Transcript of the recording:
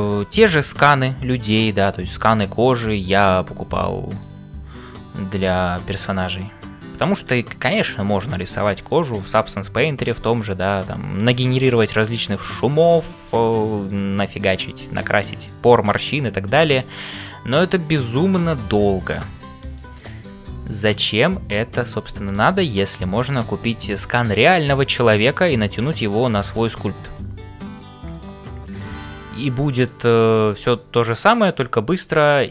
Те же сканы людей, да, то есть сканы кожи я покупал для персонажей. Потому что, конечно, можно рисовать кожу в Substance Painter, в том же, да, там, нагенерировать различных шумов, нафигачить, накрасить пор, морщин и так далее. Но это безумно долго. Зачем это, собственно, надо, если можно купить скан реального человека и натянуть его на свой скульпт? И будет все то же самое, только быстро